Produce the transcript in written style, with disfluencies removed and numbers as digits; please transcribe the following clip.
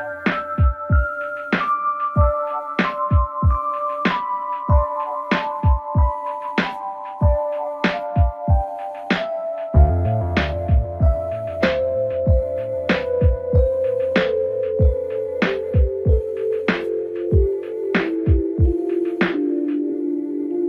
(no speech)